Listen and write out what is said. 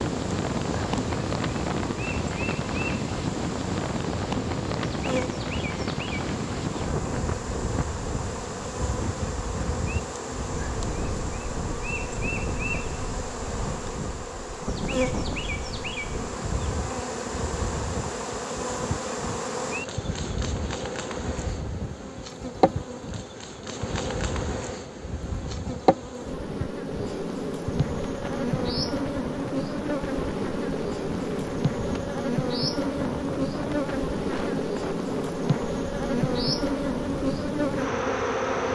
(no speech)